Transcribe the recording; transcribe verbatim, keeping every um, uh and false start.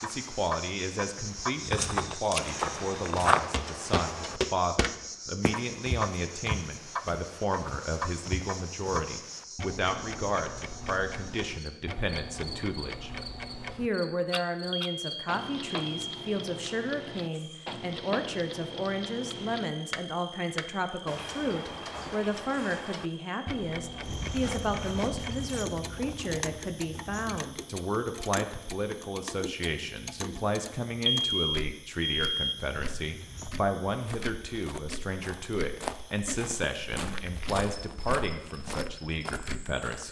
This equality is as complete as the equality before the laws of the Son with the Father, immediately on the attainment by the former of his legal majority, without regard to the prior condition of dependence and tutelage. Here, where there are millions of coffee trees, fields of sugar cane, and orchards of oranges, lemons, and all kinds of tropical fruit, where the farmer could be happiest, he is about the most miserable creature that could be found. The word applied to political associations implies coming into a league, treaty, or confederacy by one hitherto a stranger to it, and secession implies departing from such league or confederacy.